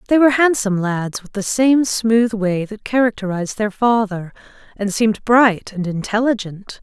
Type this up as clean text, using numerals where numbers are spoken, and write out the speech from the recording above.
They were handsome lads with the same smooth way that characterized their father, and seemed bright and intelligent.